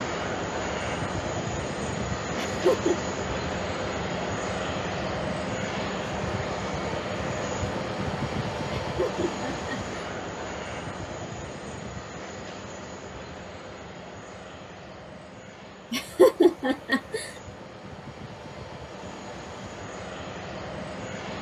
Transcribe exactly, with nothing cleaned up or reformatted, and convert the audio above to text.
(no speech)